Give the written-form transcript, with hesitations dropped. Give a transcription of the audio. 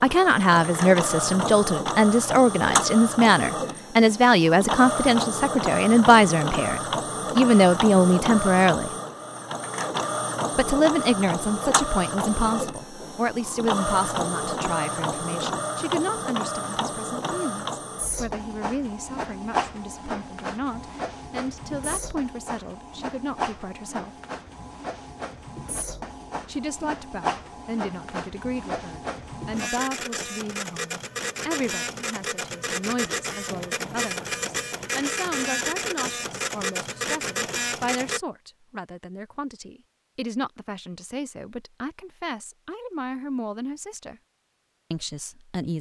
I cannot have his nervous system jolted and disorganized in this manner, and his value as a confidential secretary and advisor impaired, even though it be only temporarily. But to live in ignorance on such a point was impossible, or at least it was impossible not to try for information. She could not understand his present feelings, whether he were really suffering much from disappointment or not, and till that point were settled, she could not be quite herself. She disliked Bath, and did not think it agreed with her, and Bath was to be her home. Everybody has their taste in noises as well as in other matters, and sounds are quite nauseous or most distressing by their sort rather than their quantity. It is not the fashion to say so, but I confess I admire her more than her sister. Anxious, uneasy.